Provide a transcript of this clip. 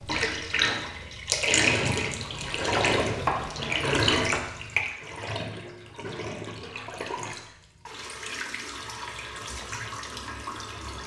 (no speech)